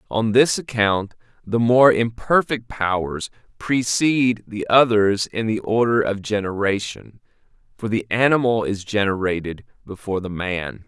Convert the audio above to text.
On this account, the more imperfect powers precede the others in the order of generation, for the animal is generated before the man.